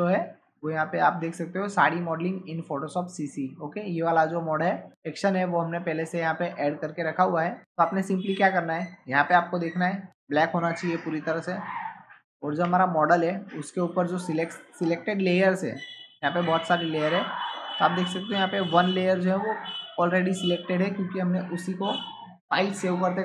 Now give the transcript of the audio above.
जो है वो यहाँ पे आप देख सकते हो साड़ी मॉडलिंग इन फोटोशॉप CC। ओके, ये वाला जो मोड है एक्शन है वो हमने पहले से यहाँ पे ऐड करके रखा हुआ है। तो आपने सिंपली क्या करना है, यहाँ पे आपको देखना है ब्लैक होना चाहिए पूरी तरह से, और जो हमारा मॉडल है उसके ऊपर जो सिलेक्टेड लेयर्स है, यहाँ पे बहुत सारी लेयर है, तो आप देख सकते हो यहाँ पे 1 लेयर जो है वो ऑलरेडी सिलेक्टेड है क्योंकि हमने उसी को फाइल सेव करते